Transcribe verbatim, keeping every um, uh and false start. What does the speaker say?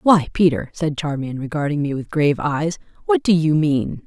"Why, Peter," said Charmian, regarding me with grave eyes, "what do you mean?"